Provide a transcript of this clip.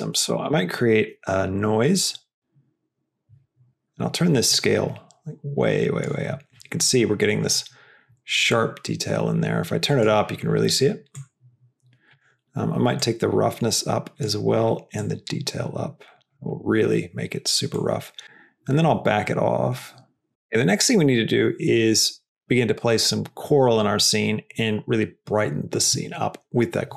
system. So I might create a noise, and I'll turn this scale like way, way, way up. You can see we're getting this sharp detail in there. If I turn it up, you can really see it. I might take the roughness up as well and the detail up. We'll really make it super rough. And then I'll back it off. And the next thing we need to do is begin to place some coral in our scene and really brighten the scene up with that